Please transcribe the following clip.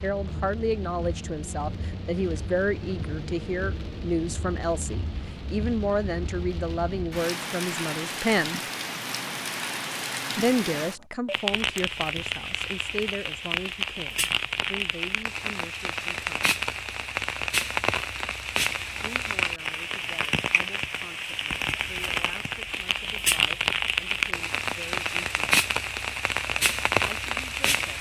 Harold hardly acknowledged to himself that he was very eager to hear news from Elsie, even more than to read the loving words from his mother's pen. "Then, dearest, come home to your father's house and stay there as long as you can. Bring babies and nurses from home." These men were away together almost constantly during the last 6 months of his life and became very intimate. "I should be grateful,"